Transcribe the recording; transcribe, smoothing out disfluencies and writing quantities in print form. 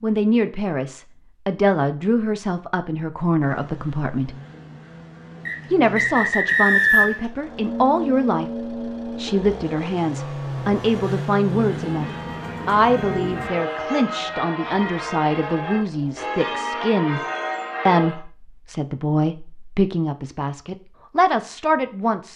When they neared Paris, Adela drew herself up in her corner of the compartment. "You never saw such bonnets, Polly Pepper, in all your life." She lifted her hands, unable to find words enough. "I believe they're clinched on the underside of the woozie's thick skin." "Then," said the boy, picking up his basket, "let us start at once.